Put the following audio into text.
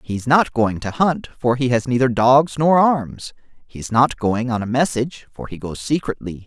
He's not going to hunt, for he has neither dogs nor arms. He's not going on a message, for he goes secretly.